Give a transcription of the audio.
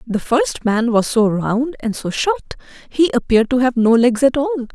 The first man was so round and so short, he appeared to have no legs at all.